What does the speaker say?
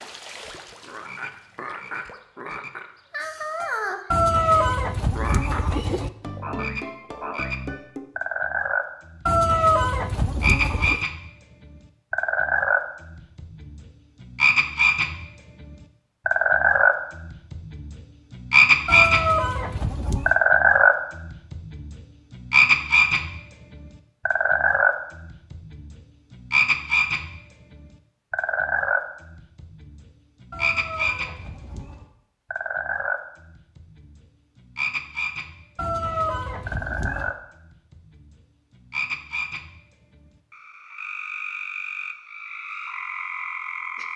(no speech)